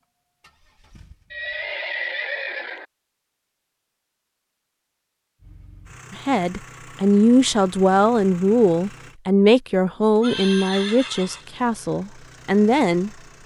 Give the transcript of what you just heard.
Head, and you shall dwell and rule, and make your home in my richest castle. And then,